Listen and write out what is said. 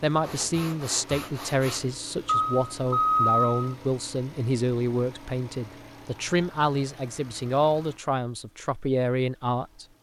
There might be seen the stately terraces such as Watteau and our own Wilson in his earlier works painted, the trim alleys exhibiting all the triumphs of Troppierian art,